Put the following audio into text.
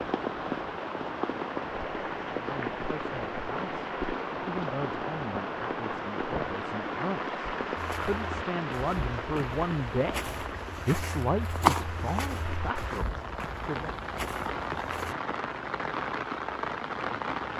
Couldn't stand London for 1 day. This life is far preferable to that.